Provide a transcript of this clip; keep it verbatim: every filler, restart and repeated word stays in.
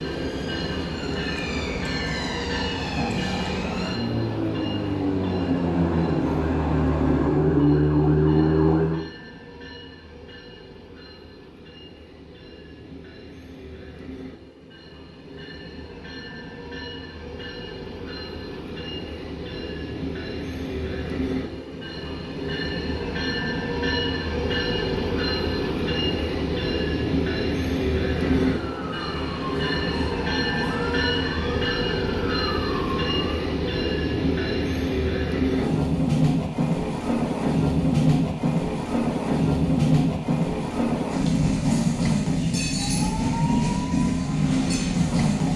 (no speech)